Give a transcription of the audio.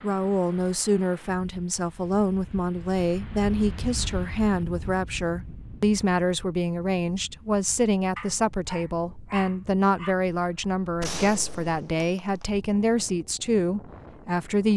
Raoul no sooner found himself alone with Mondelez than he kissed her hand with rapture. These matters were being arranged, was sitting at the supper table, and the not very large number of guests for that day had taken their seats too. After the